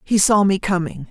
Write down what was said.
He saw me coming.